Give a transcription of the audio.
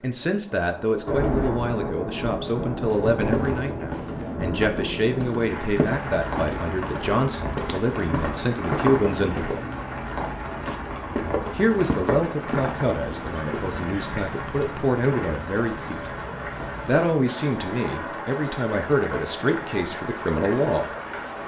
And since that, though it's quite a little while ago, the shop's open till 11 every night now. And Jeff is shaving away to pay back that $500 that Johnson, the delivery man, sent to the Cubans, and... Here was the wealth of Calcutta, as the Mariposa Newspacket put it, poured out at our very feet. That always seemed to me, every time I heard of it, a straight case for the criminal law.